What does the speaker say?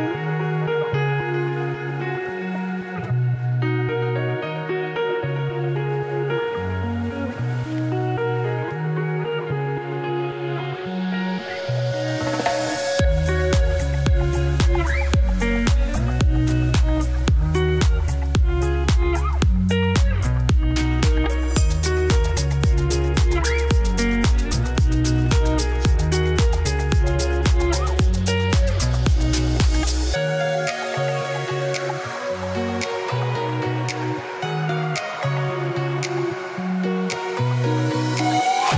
(no speech)